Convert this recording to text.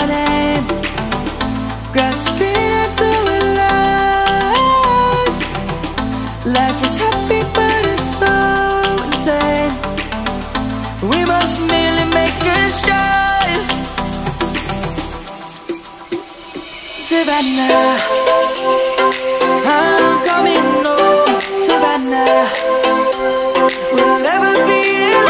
name, grasping into a life. Life is happy but it's so insane. We must merely make a stride. Savannah, I'm coming home. Savannah, we'll never be alone.